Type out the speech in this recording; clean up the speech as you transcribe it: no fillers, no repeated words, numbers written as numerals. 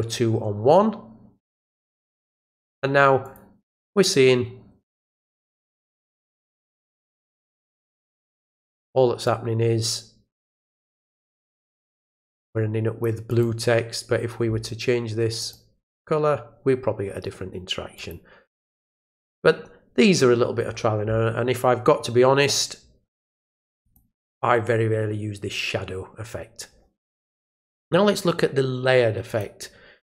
2 on 1. And now we're seeing all that's happening is we're ending up with blue text, but if we were to change this color, we'd probably get a different interaction. But these are a little bit of trial and error, and if I've got to be honest, I very rarely use this shadow effect. Now let's look at the layered effect.